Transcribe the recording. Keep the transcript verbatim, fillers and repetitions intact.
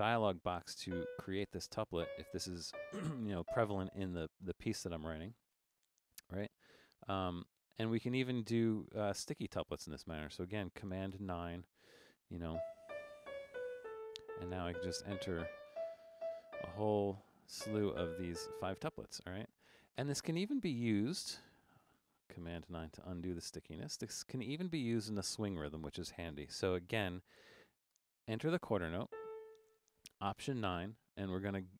dialog box to create this tuplet if this is you know prevalent in the the piece that I'm writing, right? Um, and we can even do uh, sticky tuplets in this manner. So again, command nine, you know, and now I can just enter a whole slew of these five tuplets, all right? And this can even be used, command nine to undo the stickiness, this can even be used in a swing rhythm, which is handy. So again, enter the quarter note, option nine, and we're gonna